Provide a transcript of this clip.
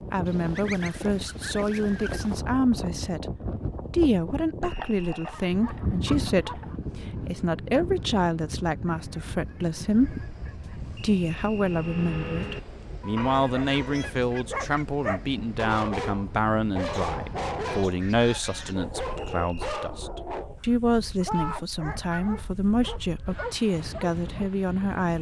I remember when I first saw you in Dixon's arms, I said, "Dear, what an ugly little thing." And she said, "It's not every child that's like Master Fred, bless him." Dear, how well I remember it. Meanwhile, the neighbouring fields, trampled and beaten down, become barren and dry, affording no sustenance but clouds of dust. She was listening for some time, for the moisture of tears gathered heavy on her eyelids.